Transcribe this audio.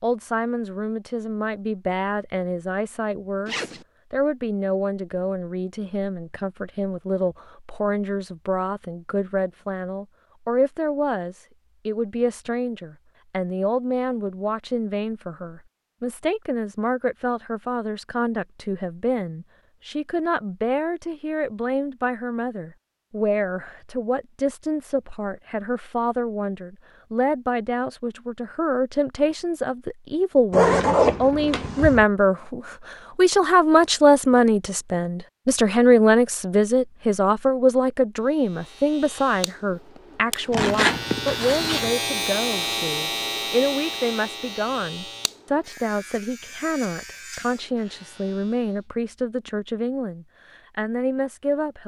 Old Simon's rheumatism might be bad and his eyesight worse. There would be no one to go and read to him and comfort him with little porringers of broth and good red flannel, or if there was, it would be a stranger, and the old man would watch in vain for her. Mistaken as Margaret felt her father's conduct to have been, she could not bear to hear it blamed by her mother. Where, to what distance apart, had her father wandered, led by doubts which were to her temptations of the evil one? Only remember, we shall have much less money to spend. Mr. Henry Lennox's visit, his offer, was like a dream, a thing beside her actual life. But where were they to go to? In a week they must be gone. Such doubts that he cannot conscientiously remain a priest of the Church of England, and that he must give up